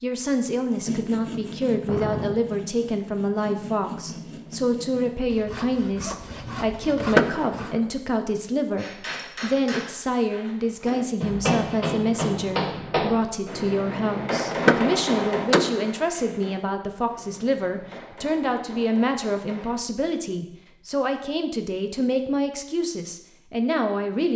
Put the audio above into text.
Your son's illness could not be cured without a liver taken from a live fox. So to repay your kindness, I killed my cub and took out its liver. Then its sire, disguising himself as a messenger, brought it to your house. The commission with which you entrusted me about the fox's liver turned out to be a matter of impossibility, so I came today to make my excuses, and now I really